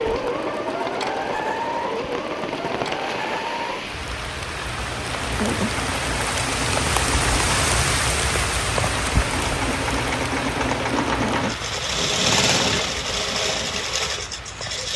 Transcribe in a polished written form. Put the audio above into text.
(no speech)